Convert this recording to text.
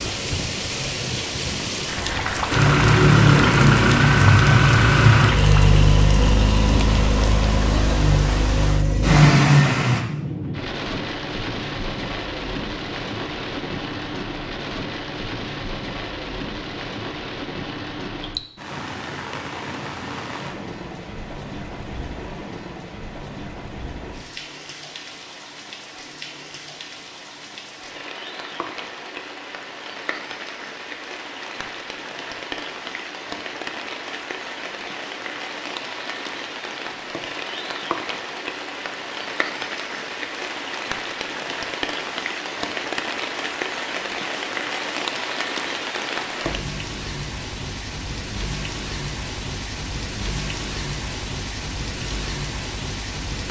(no speech)